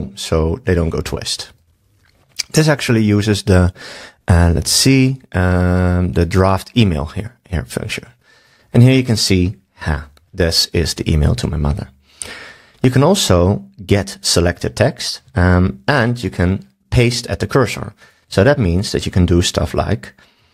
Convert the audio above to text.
so they don't go twist. This actually uses the, the draft email here function. And here you can see, this is the email to my mother. You can also get selected text, and you can paste at the cursor. So that means that you can do stuff like